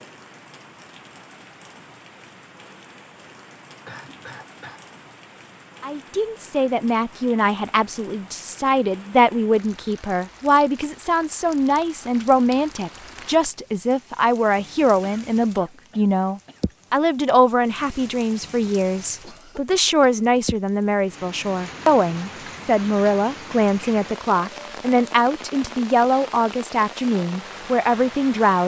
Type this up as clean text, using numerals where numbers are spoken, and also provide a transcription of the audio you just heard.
I didn't say that Matthew and I had absolutely decided that we wouldn't keep her. Why? Because it sounds so nice and romantic. Just as if I were a heroine in a book, you know. I lived it over in happy dreams for years. But this shore is nicer than the Marysville shore. Going, said Marilla, glancing at the clock, and then out into the yellow August afternoon where everything drowsed